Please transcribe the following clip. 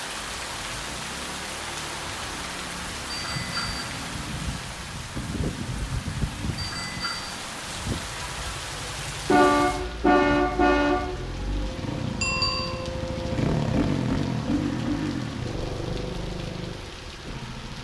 (no speech)